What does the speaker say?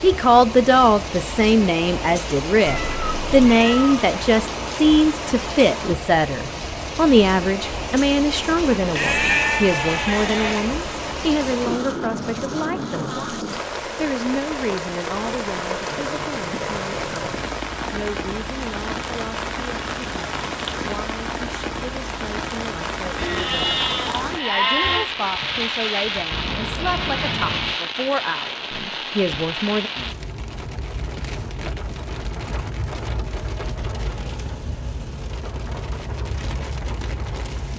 He called the dog the same name as did Rick, the name that just seems to fit with Sutter. On the average, a man is stronger than a woman. He is worth more than a woman. He has a longer prospect of life than a woman. There is no reason in all the realms of physical and material science, no reason in all the philosophy of psychology, why he should give his place in the lifeboat to a woman. On the identical spot Crusoe lay down and slept like a top for 4 hours. He is worth more than...